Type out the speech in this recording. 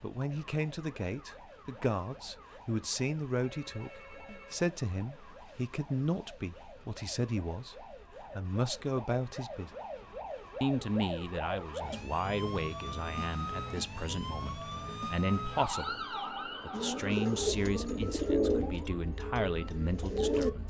But when he came to the gate, the guards, who had seen the road he took, said to him he could not be what he said he was, and must go about his bid. It seemed to me that I was as wide awake as I am at this present moment, and impossible that the strange series of incidents could be due entirely to mental disturbance.